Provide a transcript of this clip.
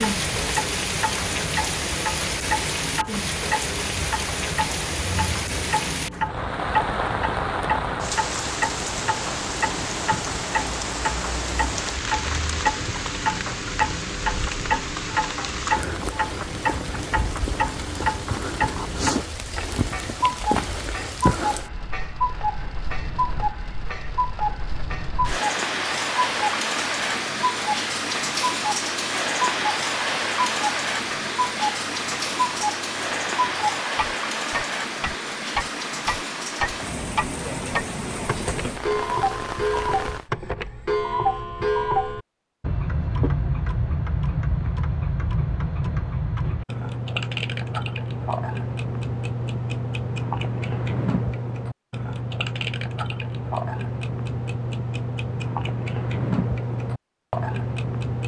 (no speech)